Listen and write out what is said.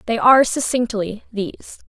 They are succinctly these.